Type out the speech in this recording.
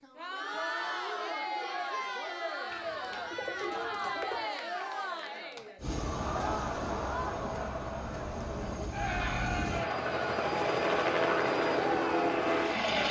(no speech)